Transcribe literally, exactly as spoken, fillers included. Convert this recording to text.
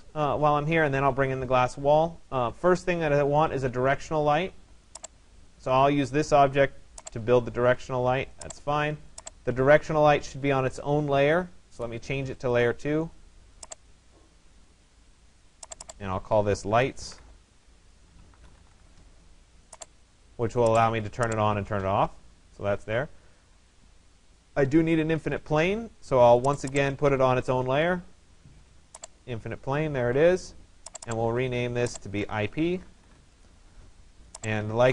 uh, while I'm here, and then I'll bring in the glass wall. Uh, first thing that I want is a directional light. So I'll use this object to build the directional light. That's fine. The directional light should be on its own layer. So let me change it to layer two. And I'll call this lights, which will allow me to turn it on and turn it off. So that's there. I do need an infinite plane, so I'll once again put it on its own layer. Infinite plane, there it is. And we'll rename this to be I P. And like